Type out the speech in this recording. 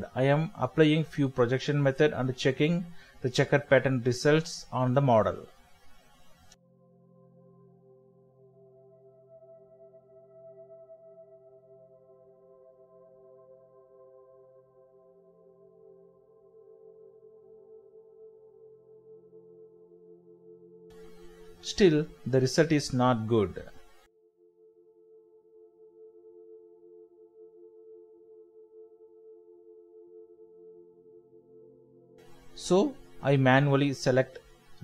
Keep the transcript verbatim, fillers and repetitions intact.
I am applying few projection method and checking the checkered pattern results on the model. Still, the result is not good. So, I manually select